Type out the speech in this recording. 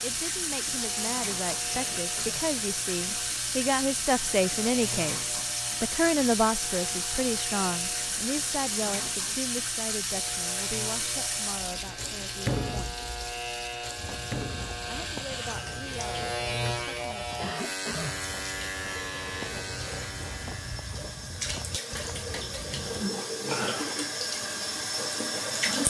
It didn't make him as mad as I expected, because, you see, he got his stuff safe in any case. The current in the Bosphorus is pretty strong, and these sad relics of 2 misguided Dutchmen will be washed up tomorrow about Caribbean Point. I have to wait about 3 hours.